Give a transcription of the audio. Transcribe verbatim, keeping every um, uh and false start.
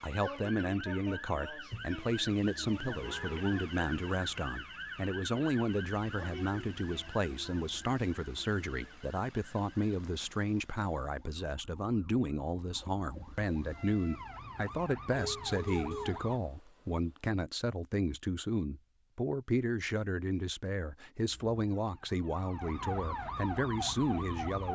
I helped them in emptying the cart and placing in it some pillows for the wounded man to rest on, and it was only when the driver had mounted to his place and was starting for the surgery that I bethought me of the strange power I possessed of undoing all this harm. And at noon, "I thought it best," said he, "to call. One cannot settle things too soon." Poor Peter shuddered in despair, his flowing locks he wildly tore, and very soon his yellow